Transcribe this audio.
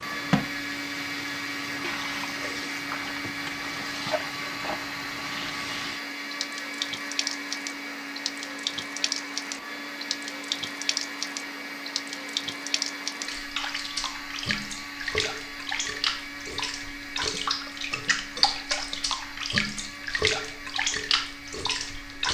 (no speech)